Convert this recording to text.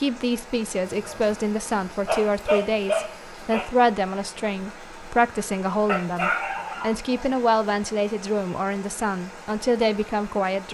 Keep these pieces exposed in the sun for 2 or 3 days, then thread them on a string, practicing a hole in them, and keep in a well-ventilated room or in the sun until they become quite dry.